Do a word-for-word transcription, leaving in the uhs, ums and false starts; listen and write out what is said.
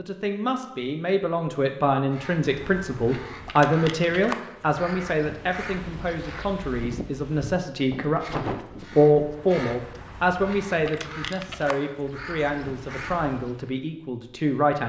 that a thing must be may belong to it by an intrinsic principle, either material, as when we say that everything composed of contraries is of necessity corruptible, or formal, as when we say that it is necessary for the three angles of a triangle to be equal to two right